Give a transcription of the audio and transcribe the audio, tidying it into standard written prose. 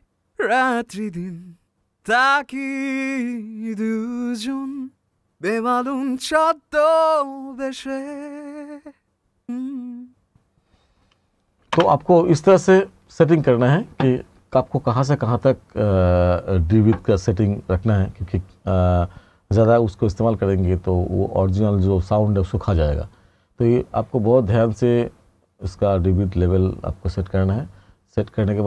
रात्रि दिन ताकी दुजन बेमालुम छद्मवेशे। तो आपको इस तरह से सेटिंग करना है कि आपको कहाँ से कहाँ तक डी-विड्थ का सेटिंग रखना है, क्योंकि ज़्यादा उसको इस्तेमाल करेंगे तो वो ओरिजिनल जो साउंड है उसको खा जाएगा। तो ये आपको बहुत ध्यान से इसका डी-विड्थ लेवल आपको सेट करना है। सेट करने के बाद